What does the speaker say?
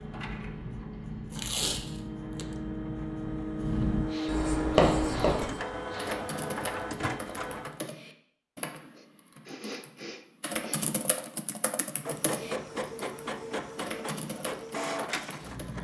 (no speech)